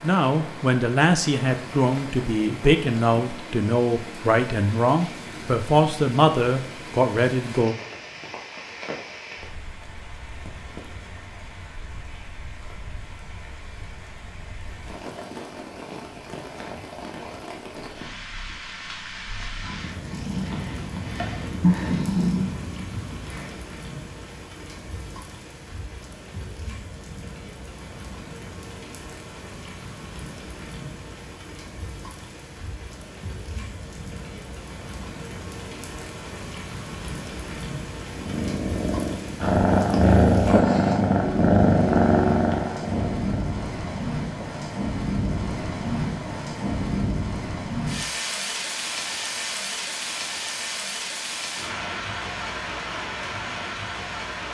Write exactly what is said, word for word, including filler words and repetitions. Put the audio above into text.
Now, when the lassie had grown to be big enough to know right and wrong, her foster mother got ready to go.